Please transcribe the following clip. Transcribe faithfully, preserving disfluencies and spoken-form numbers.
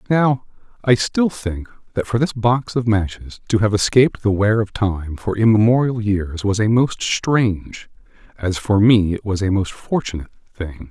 Now, I still think that for this box of matches to have escaped the wear of time for immemorial years was a most strange, as for me it was a most fortunate thing.